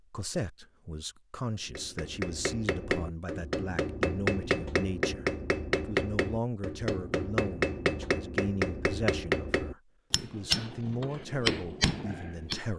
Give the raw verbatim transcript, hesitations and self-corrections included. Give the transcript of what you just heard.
Cosette was conscious that she was seized upon by that black enormity of nature. It was no longer terror alone which was gaining possession of her. It was something more terrible even than terror.